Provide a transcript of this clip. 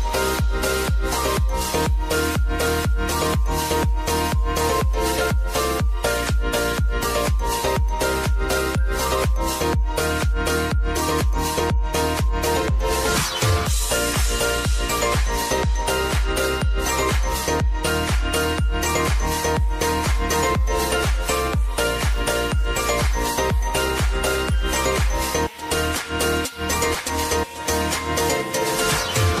(no speech)